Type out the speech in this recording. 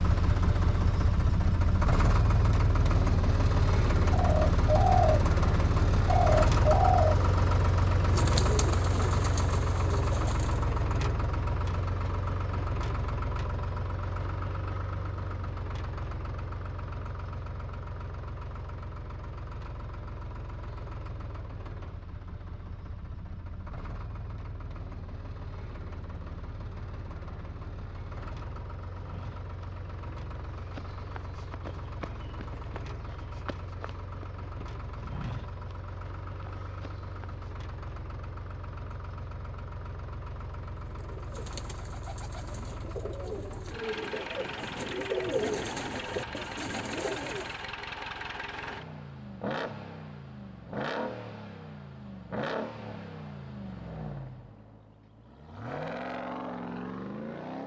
(no speech)